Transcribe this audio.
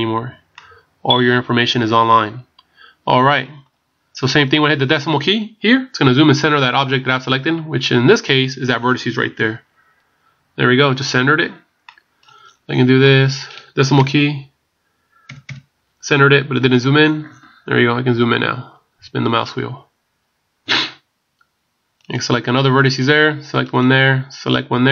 anymore. All your information is online. Alright, so same thing when I hit the decimal key here. It's going to zoom and center that object that I've selected, which in this case is that vertices right there. There we go, just centered it. I can do this, decimal key, centered it, but it didn't zoom in. There you go, I can zoom in now. Spin the mouse wheel. And select another vertices there, select one there, select one there.